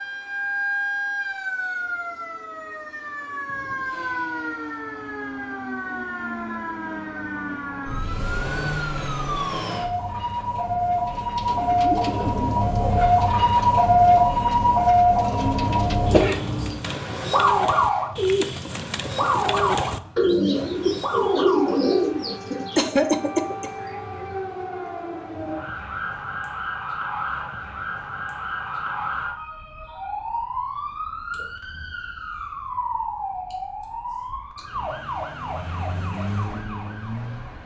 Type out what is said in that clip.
(no speech)